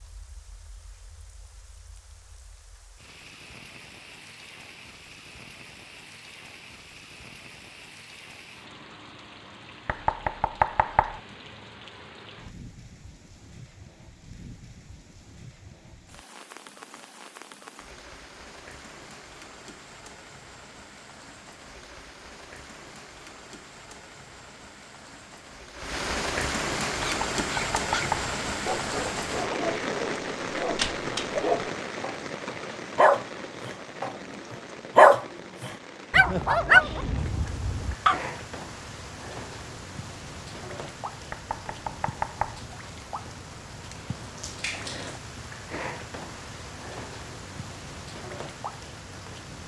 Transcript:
(no speech)